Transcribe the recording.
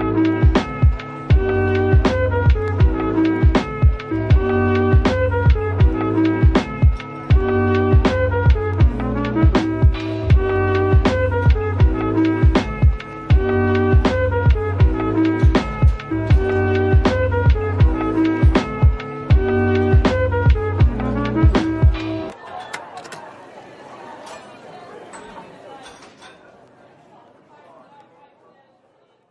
(no speech)